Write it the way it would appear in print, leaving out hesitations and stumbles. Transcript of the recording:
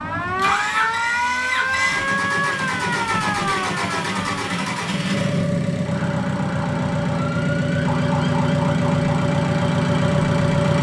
(no speech)